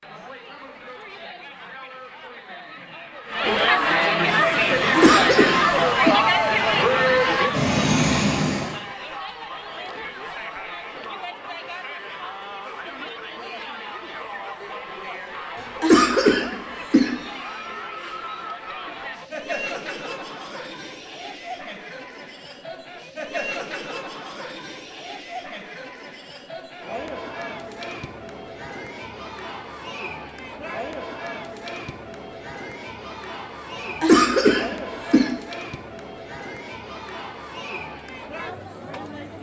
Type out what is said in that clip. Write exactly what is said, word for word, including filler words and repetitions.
(no speech)